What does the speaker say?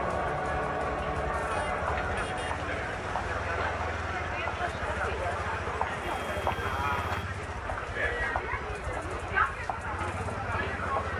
(no speech)